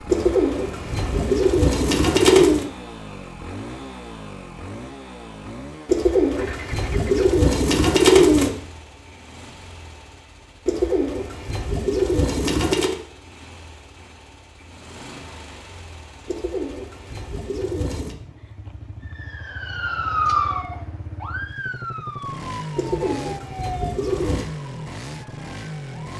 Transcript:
(no speech)